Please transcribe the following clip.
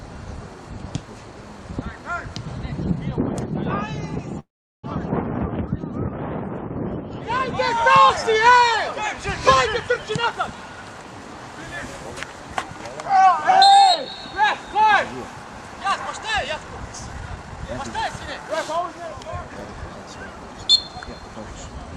(no speech)